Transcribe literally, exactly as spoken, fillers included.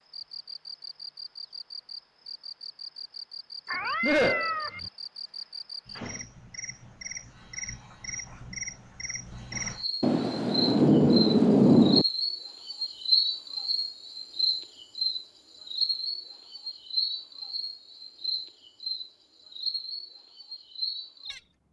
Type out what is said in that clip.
(no speech)